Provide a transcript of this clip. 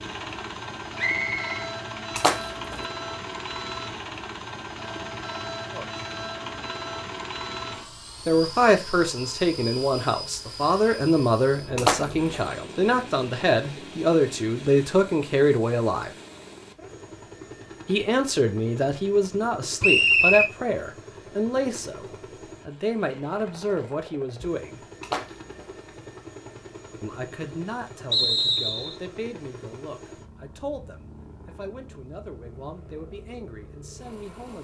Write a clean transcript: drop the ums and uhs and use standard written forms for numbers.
There were 5 persons taken in one house, the father and the mother and a sucking child. They knocked on the head, the other 2 they took and carried away alive. He answered me that he was not asleep, but at prayer, and lay so, that they might not observe what he was doing. I could not tell where to go. They bade me go look. I told them, if I went to another wigwam, they would be angry and send me home again.